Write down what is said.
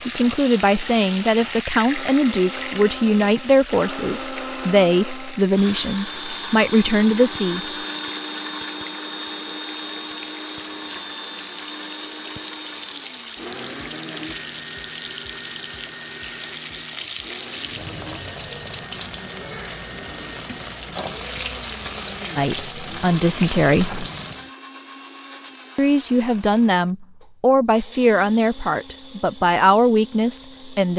He concluded by saying that if the Count and the Duke were to unite their forces, they, the Venetians, might return to the sea. On dysentery. You have done them, or by fear on their part, but by our weakness and